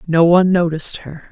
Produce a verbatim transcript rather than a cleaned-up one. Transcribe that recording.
No one noticed her.